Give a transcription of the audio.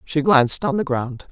She glanced on the ground.